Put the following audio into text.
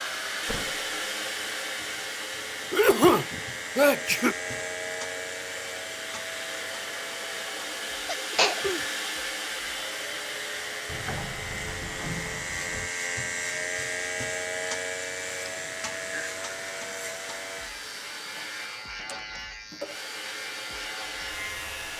(no speech)